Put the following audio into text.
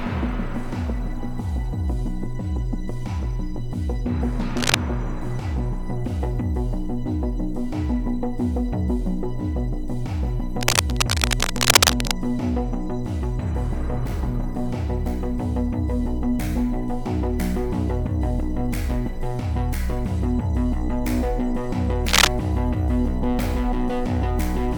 (no speech)